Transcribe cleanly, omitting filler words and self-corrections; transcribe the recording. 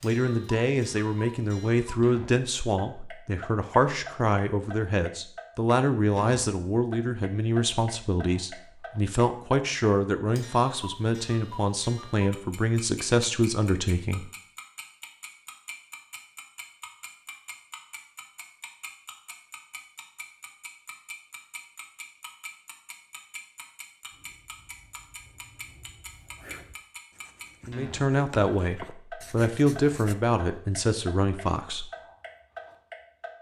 Later in the day, as they were making their way through a dense swamp, they heard a harsh cry over their heads. The latter realized that a war leader had many responsibilities, and he felt quite sure that Running Fox was meditating upon some plan for bringing success to his undertaking. It may turn out that way, but I feel different about it, and says to Running Fox.